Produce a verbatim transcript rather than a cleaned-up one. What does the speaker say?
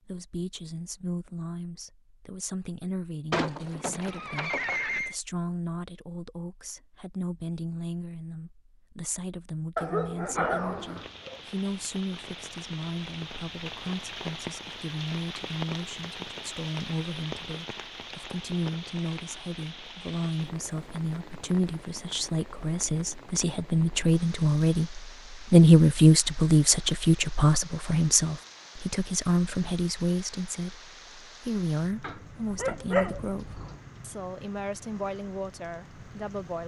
Those beaches and smooth limes, there was something enervating in the very sight of them, but the strong knotted old oaks had no bending languor in them. The sight of them would give a man some energy. He no sooner fixed his mind on the probable consequences of giving way to the emotions which had stolen over him today, of continuing to notice Hetty, of allowing himself any opportunity for such slight caresses as he had been betrayed into already. Then he refused to believe such a future possible for himself. He took his arm from Hetty's waist and said, "Here we are, almost at the end of the grove." So, immersed in boiling water, double boiling.